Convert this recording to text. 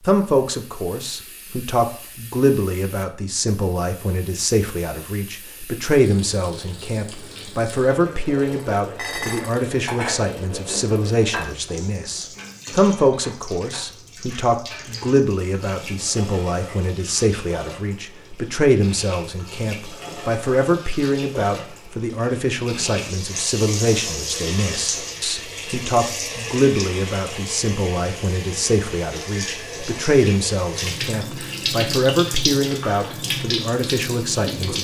Some folks, of course, who talk glibly about the simple life when it is safely out of reach, betray themselves in camp by forever peering about for the artificial excitements of civilization which they miss. Some folks, of course, who talk glibly about the simple life when it is safely out of reach, betray themselves in camp by forever peering about for the artificial excitements of civilization which they miss. Who talk glibly about the simple life when it is safely out of reach, betray themselves in camp by forever peering about for the artificial excitements